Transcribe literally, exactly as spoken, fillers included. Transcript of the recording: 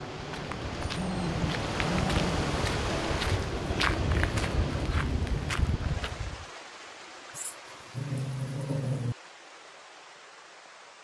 (no speech)